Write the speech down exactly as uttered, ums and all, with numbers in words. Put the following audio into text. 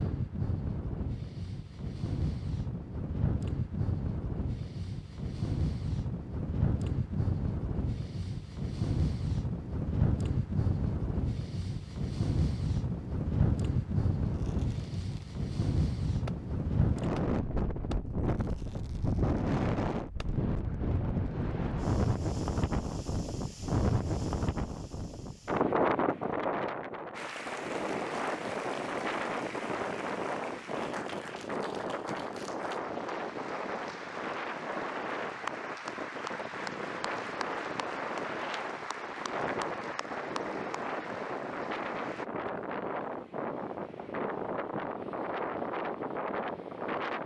(no speech)